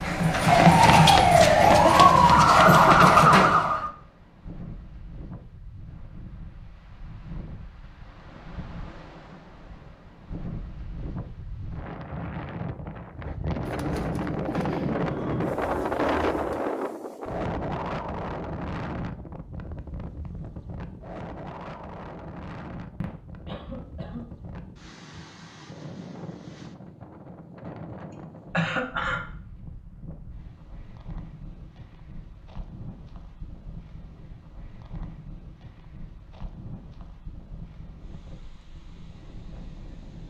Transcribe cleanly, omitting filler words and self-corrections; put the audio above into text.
(no speech)